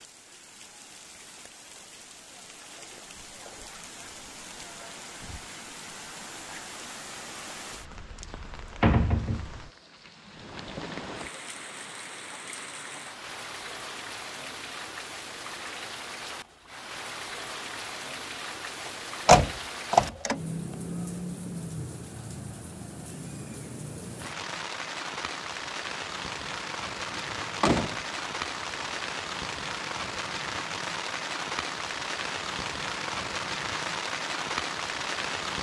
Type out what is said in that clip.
(no speech)